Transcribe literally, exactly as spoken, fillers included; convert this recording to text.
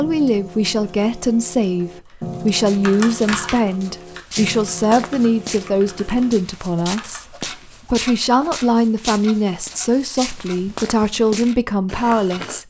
While we live, we shall get and save, we shall use and spend, we shall serve the needs of those dependent upon us, but we shall not lie in the family nest so softly that our children become powerless,